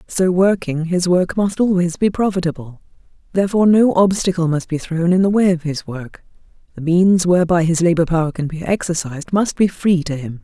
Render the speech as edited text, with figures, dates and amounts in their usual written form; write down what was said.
So working his work must always be profitable. Therefore no obstacle must be thrown in the way of his work. The means whereby his labour power can be exercised must be free to him.